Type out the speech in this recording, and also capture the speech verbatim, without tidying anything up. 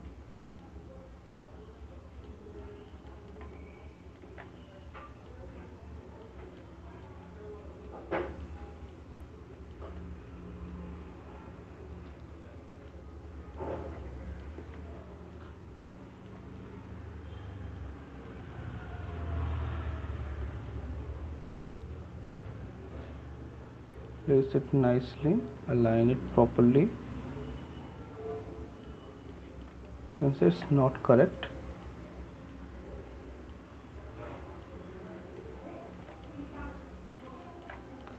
Place it nicely, align it properly. Since it's not correct,